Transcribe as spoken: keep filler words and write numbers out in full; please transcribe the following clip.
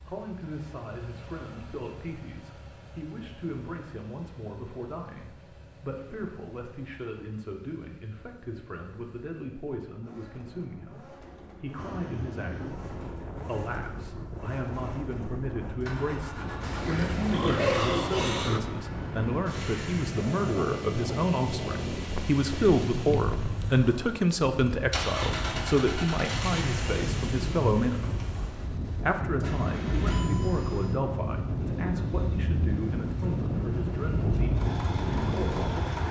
Calling to his side his friend Philip Peters, he wished to embrace him once more before dying, but fearful lest he should, in so doing, infect his friend with the deadly poison that was consuming him, he cried in his agony, "Alas, I am not even permitted to embrace thee!" When it came again to his silver senses, and learnt that he was the murderer of his own offspring, he was filled with horror, and betook himself into exile, so that he might hide his face from his fellow men. After a time he went to the oracle at Delphi to ask what he should do in atonement for his dreadful deed.